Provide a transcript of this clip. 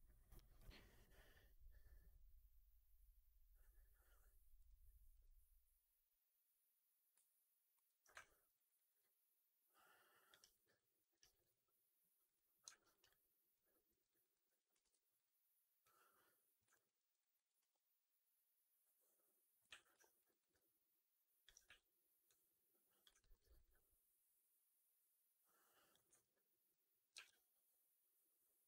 (no speech)